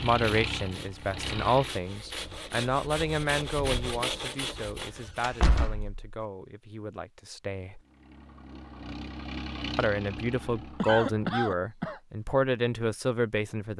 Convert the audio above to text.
Moderation is best in all things, and not letting a man go when he wants to do so is as bad as telling him to go if he would like to stay. Water in a beautiful golden ewer and poured it into a silver basin for the